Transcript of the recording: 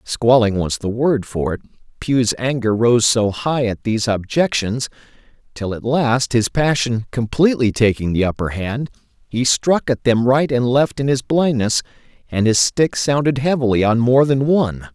Squalling was the word for it. Pugh's anger rose so high at these objections, till at last, his passion completely taking the upper hand, he struck at them right and left in his blindness, and his stick sounded heavily on more than one.